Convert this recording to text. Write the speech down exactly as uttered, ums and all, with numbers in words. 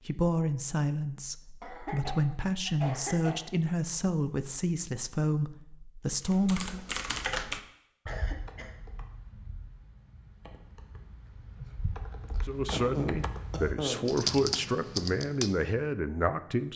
He bore in silence, but when passion surged in her soul with ceaseless foam, the storm So suddenly, his forefoot struck the man in the head and knocked him